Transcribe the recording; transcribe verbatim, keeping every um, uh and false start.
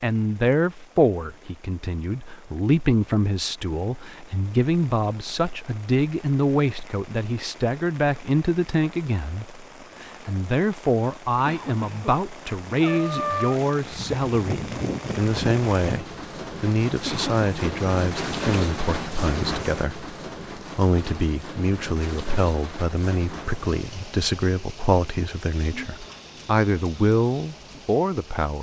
And therefore," he continued, leaping from his stool, and giving Bob such a dig in the waistcoat that he staggered back into the tank again, "and therefore I am about to raise your salary." In the same way, the need of society drives the feminine porcupines together, only to be mutually repelled by the many prickly, disagreeable qualities of their nature. Either the will or the power